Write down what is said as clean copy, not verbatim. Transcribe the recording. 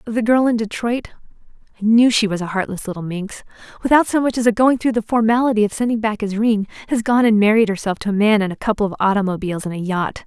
The girl in Detroit? I knew she was a heartless little minx. Without so much as going through the formality of sending back his ring, has gone and married herself to a man and a couple of automobiles and a yacht.